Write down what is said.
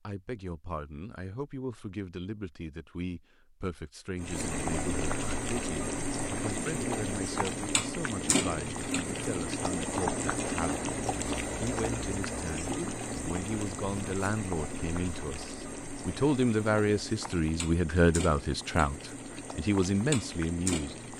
I beg your pardon. I hope you will forgive the liberty that we, perfect strangers in the neighborhood, are taking. My friend here and myself would be so much obliged if you would tell us how you bought that cabin. He went in his turn. When he was gone, the landlord came in to us. We told him the various histories we had heard about his trout, and he was immensely amused.